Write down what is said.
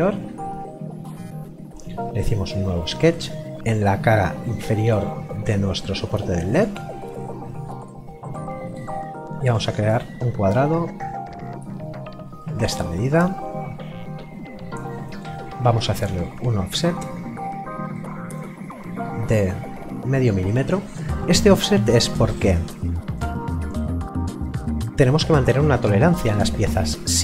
Le decimos un nuevo sketch en la cara inferior de nuestro soporte del LED y vamos a crear un cuadrado de esta medida. Vamos a hacerle un offset de medio milímetro. Este offset es porque tenemos que mantener una tolerancia en las piezas.